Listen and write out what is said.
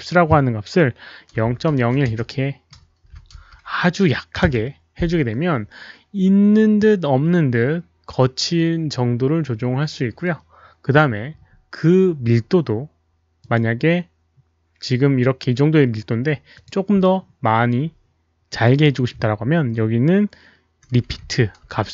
값이라고 하는 값을 0.01 이렇게 아주 약하게 해주게 되면 있는 듯 없는 듯 거친 정도를 조정할 수 있고요. 그 다음에 그 밀도도 만약에 지금 이렇게 이 정도의 밀도인데 조금 더 많이 잘게 해주고 싶다라고 하면 여기는 리피트 값